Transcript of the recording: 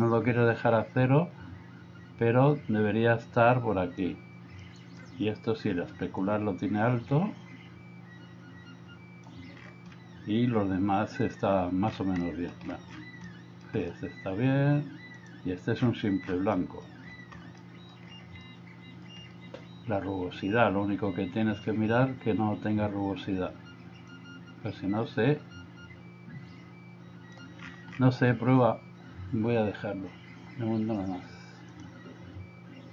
No lo quiero dejar a 0, pero debería estar por aquí. Y esto sí, el especular lo tiene alto. Y los demás están más o menos bien. Bueno, sí, este está bien. Y este es un simple blanco. La rugosidad, lo único que tienes que mirar que no tenga rugosidad. Pues si no sé, prueba, voy a dejarlo. De momento nada más.